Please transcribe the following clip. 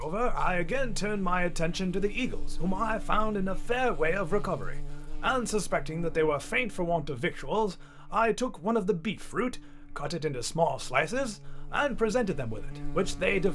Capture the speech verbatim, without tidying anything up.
However, I again turned my attention to the eagles, whom I found in a fair way of recovery, and suspecting that they were faint for want of victuals, I took one of the beef fruit, cut it into small slices, and presented them with it, which they devoured.